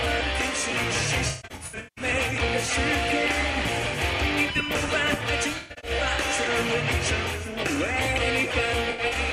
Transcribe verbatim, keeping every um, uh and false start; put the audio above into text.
(no speech)